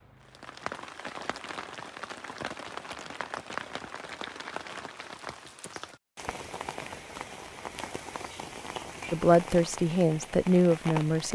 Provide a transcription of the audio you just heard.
The bloodthirsty hands that knew of no mercy.